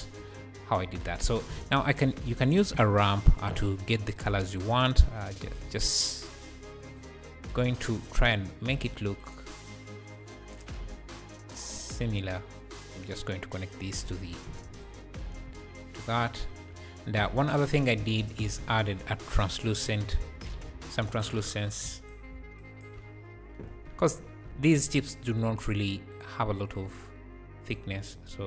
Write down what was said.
how I did that. So now you can use a ramp to get the colors you want. Just going to try and make it look similar. I'm just going to connect these to that. And one other thing I did is added some translucence, because these chips do not really have a lot of thickness, so